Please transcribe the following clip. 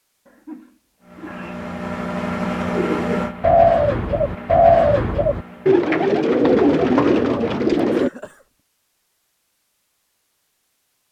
(no speech)